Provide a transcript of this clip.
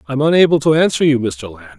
I'm unable to answer you, Mr. Land.